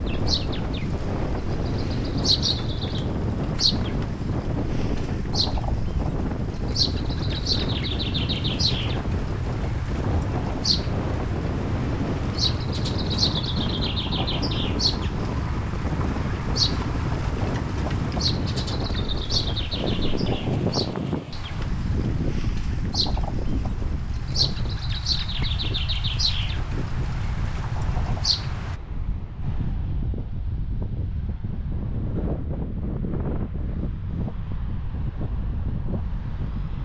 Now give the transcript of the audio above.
(no speech)